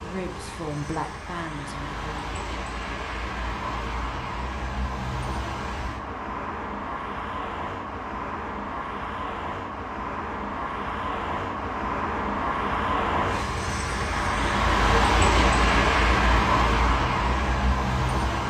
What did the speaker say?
Ribs form black bands on the ground.